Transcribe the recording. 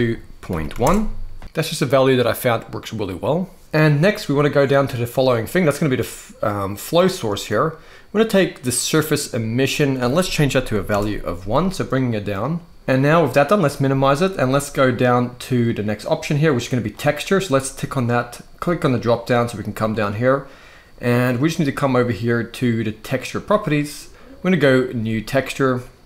2.1. That's just a value that I found works really well. And next we want to go down to the following thing. That's going to be the flow source here. I'm going to take the surface emission and let's change that to a value of 1. So bringing it down. And now with that done, let's minimize it and let's go down to the next option here, which is going to be texture. So let's tick on that, click on the drop down so we can come down here. And we just need to come over here to the texture properties. I'm going to go new texture.